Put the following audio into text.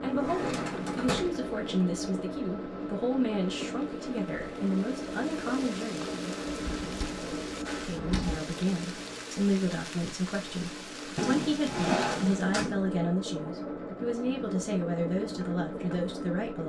And behold, in Shoes of Fortune this was the cue. The whole man shrunk together in the most uncommon journey. Caitlin Harrow began, some legal documents in question. When he had finished, and his eye fell again on the shoes, he was unable to say whether those to the left or those to the right belonged.